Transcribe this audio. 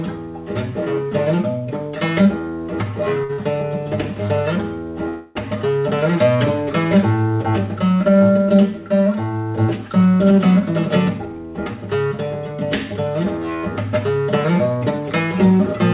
(no speech)